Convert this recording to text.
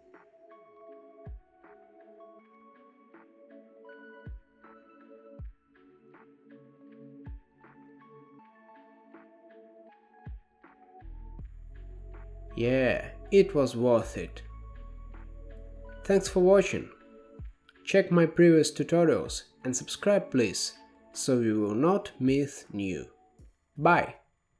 Yeah, it was worth it. Thanks for watching. Check my previous tutorials and subscribe please, so you will not miss new. Bye!